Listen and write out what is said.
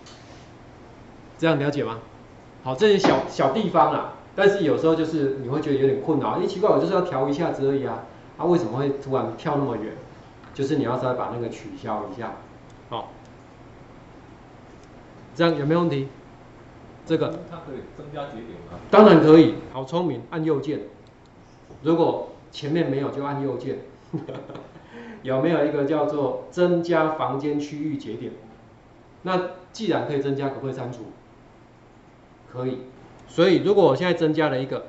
这样了解吗？好，这些小地方啦，但是有时候就是你会觉得有点困扰，奇怪，我就是要调一下子而已啊，为什么会突然跳那么远？就是你要稍微把那个取消一下，好，这样有没有问题？这个它可以增加节点吗？当然可以，好聪明，按右键。如果前面没有就按右键。有没有一个叫做增加房间区域节点？那既然可以增加，可不可以删除？可以。所以如果我现在增加了一个，